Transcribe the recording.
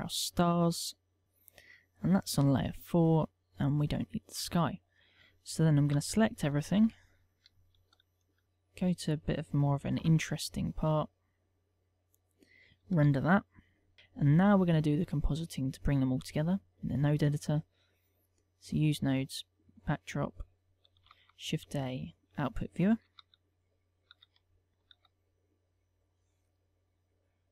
our stars, and that's on layer 4, and we don't need the sky. So then I'm going to select everything, go to a bit of more of an interesting part, render that, and now we're going to do the compositing to bring them all together in the node editor. So use nodes, backdrop, Shift A, output viewer.